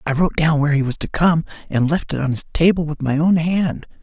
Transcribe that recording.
I wrote down where he was to come and left it on his table with my own hand.